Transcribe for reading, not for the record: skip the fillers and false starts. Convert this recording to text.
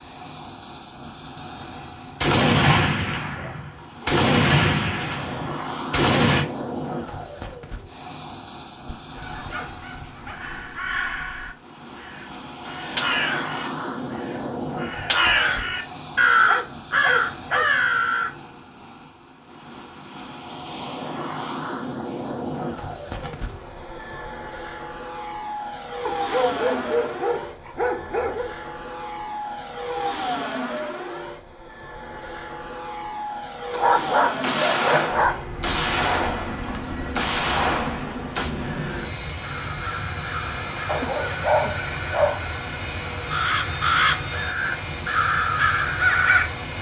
(no speech)